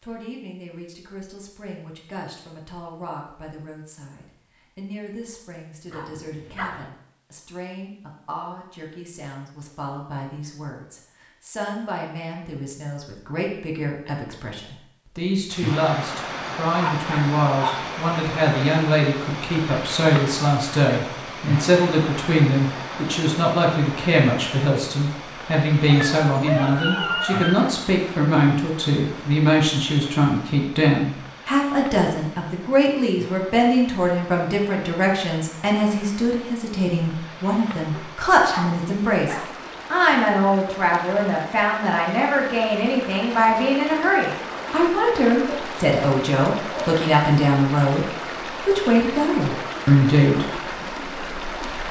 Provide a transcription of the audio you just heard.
Toward evening they reached a crystal spring which gushed from a tall rock by the roadside, and near this spring stood a deserted cabin. A strain of awed, jerky sounds was followed by these words, sung by a man through his nose with great vigor of expression: "These two lovers, crying between whiles, wondered how the young lady could keep up so this last day, and settled it between them that she was not likely to care much for Helston, having been so long in London." She could not speak for a moment or two, the emotion she was trying to keep down. Half a dozen of the great leaves were bending toward him from different directions, and as he stood hesitating, one of them clutched him in its embrace. "I'm an old traveler and have found that I never gain anything by being in a hurry." "I wonder," said Ojo, looking up and down the road, "which way to go." "Indeed."